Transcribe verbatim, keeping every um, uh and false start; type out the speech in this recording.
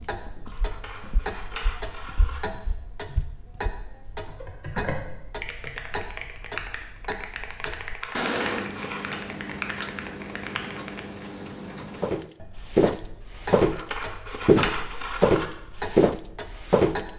(no speech)